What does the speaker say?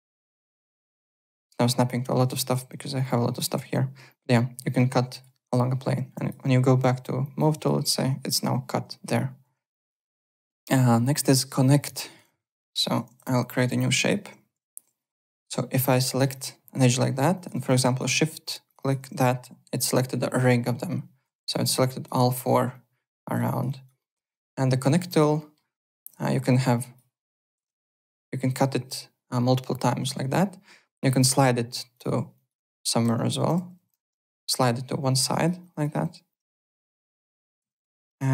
Now snapping to a lot of stuff because I have a lot of stuff here. But yeah, you can cut along a plane. And when you go back to move tool, let's say, it's now cut there. Next is connect. So I'll create a new shape. So if I select an edge like that, and for example, shift click that, it selected a ring of them. So it selected all 4 around. And the connect tool, you can cut it multiple times like that. You can slide it to somewhere as well. Slide it to one side like that.